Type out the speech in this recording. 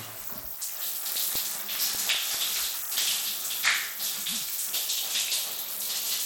(no speech)